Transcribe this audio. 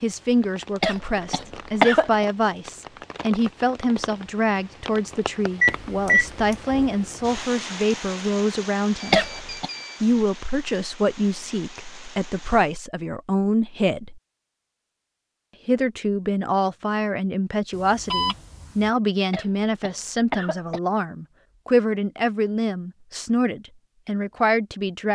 His fingers were compressed, as if by a vice, and he felt himself dragged towards the tree, while a stifling and sulphurous vapor rose around him. You will purchase what you seek at the price of your own head. Hitherto been all fire and impetuosity, now began to manifest symptoms of alarm, quivered in every limb, snorted, and required to be dragged